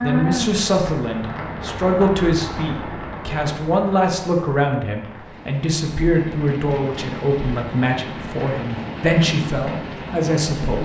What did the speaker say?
Then Mr. Sutherland struggled to his feet, cast one last look around him, and disappeared through a door which had opened like magic before him. Then she fell, as I suppose.